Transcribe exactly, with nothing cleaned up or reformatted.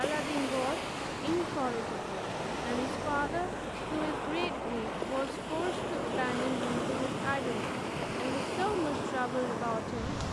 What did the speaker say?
Aladdin was incorrigible, and his father, to his great grief, was forced to abandon him to his idleness, and was so much troubled about him